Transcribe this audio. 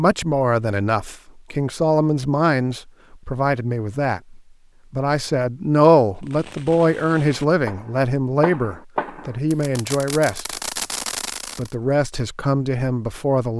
Much more than enough. King Solomon's mines provided me with that. But I said, no, let the boy earn his living. Let him labor, that he may enjoy rest. But the rest has come to him before the